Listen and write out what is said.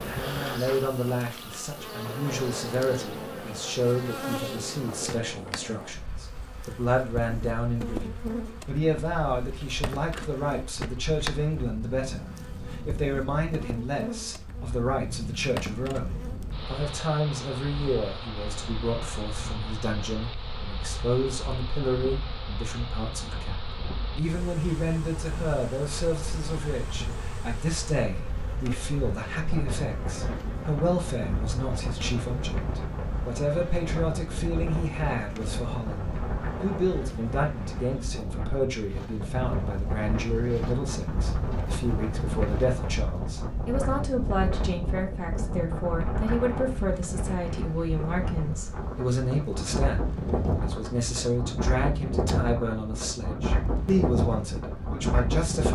laid on the lash with such unusual severity as showed that he had received special instructions. The blood ran down indeed, but he avowed that he should like the rites of the Church of England the better, if they reminded him less of the rites of the Church of Rome. 5 times every year he was to be brought forth from his dungeon and exposed on the pillory in different parts of the camp. Even when he rendered to her those services of which, at this day, we feel the happy effects, her welfare was not his chief object. Whatever patriotic feeling he had was for Holland. 2 bills of indictment against him for perjury had been found by the grand jury of Middlesex a few weeks before the death of Charles. It was not to oblige Jane Fairfax, therefore, that he would prefer the society of William Larkins. He was unable to stand. It was necessary to drag him to Tyburn on a sledge. Leave was wanted, which might justify